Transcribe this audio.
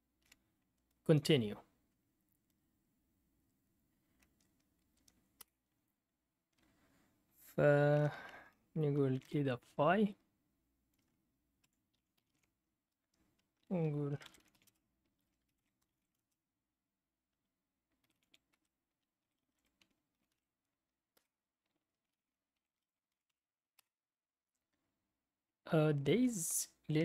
Continue. فنقول كده فاي، ونقول days